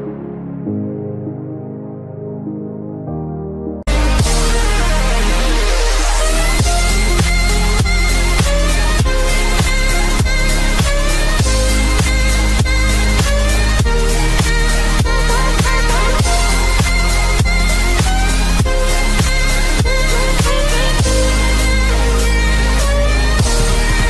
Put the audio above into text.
(no speech)